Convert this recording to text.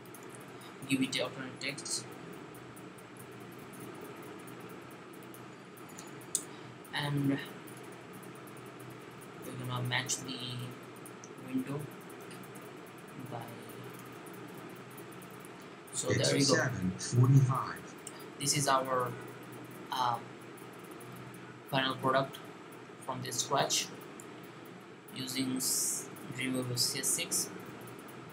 give it a alternate text, and we're gonna match the window by, so there you go. 7:45. This is our final product from the scratch using Dreamweaver CS6.